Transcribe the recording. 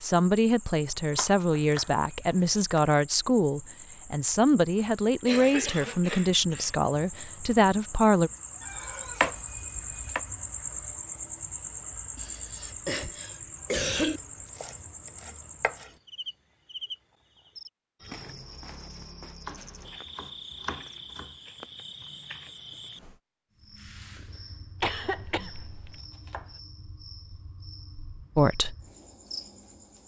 Somebody had placed her several years back at Mrs. Goddard's school, and somebody had lately raised her from the condition of scholar to that of parlour.